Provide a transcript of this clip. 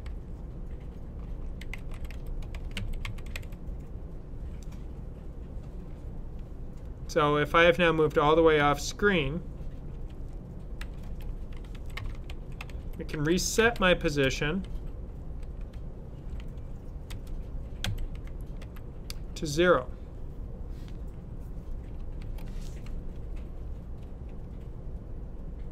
So if I have now moved all the way off screen, I can reset my position to 0.